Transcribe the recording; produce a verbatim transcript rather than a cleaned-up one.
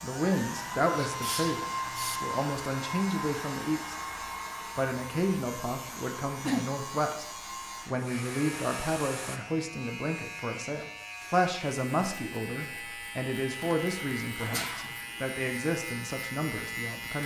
The winds, doubtless the trade, were almost unchangeably from the east, but an occasional puff would come from the northwest, when we relieved our paddlers by hoisting the blanket for a sail. Flesh has a musky odor, and it is for this reason, perhaps, that they exist in such numbers throughout the country.